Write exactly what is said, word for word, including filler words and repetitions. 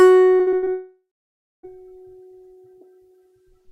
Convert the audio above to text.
(no speech)